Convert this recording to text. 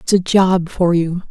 It's a job for you.